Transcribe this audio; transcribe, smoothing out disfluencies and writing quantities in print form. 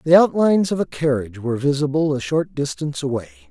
The outlines of a carriage were visible a short distance away.